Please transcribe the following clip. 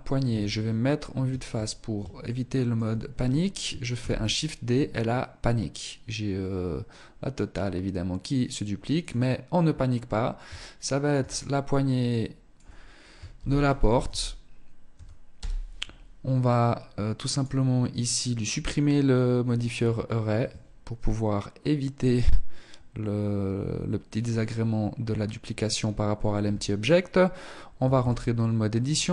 poignée. Je vais me mettre en vue de face pour éviter le mode panique. Je fais un Shift D et là, panique. J'ai la totale évidemment qui se duplique, mais on ne panique pas. Ça va être la poignée de la porte. On va tout simplement ici lui supprimer le modifieur array pour pouvoir éviter le petit désagrément de la duplication par rapport à l'empty object. On va rentrer dans le mode édition.